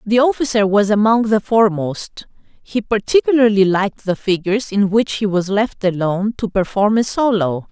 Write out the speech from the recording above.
The officer was among the foremost. He particularly liked the figures in which he was left alone to perform a solo.